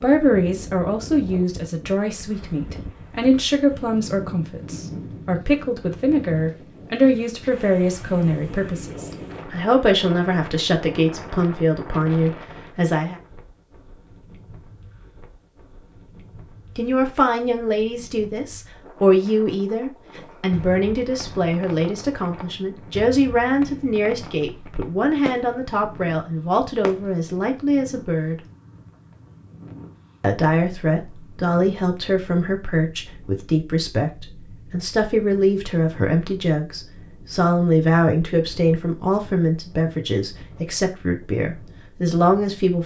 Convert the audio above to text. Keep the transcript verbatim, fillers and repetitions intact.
Barberries are also used as a dry sweetmeat and in sugar plums or comfits, are pickled with vinegar, and are used for various culinary purposes. I hope I shall never have to shut the gates of Plumfield upon you, as I have. Can your fine young ladies do this, or you either? And burning to display her latest accomplishment, Josie ran to the nearest gate, put one hand on the top rail, and vaulted over as lightly as a bird. A dire threat, Dolly helped her from her perch with deep respect, and Stuffy relieved her of her empty jugs, solemnly vowing to abstain from all fermented beverages except root beer, as long as feeble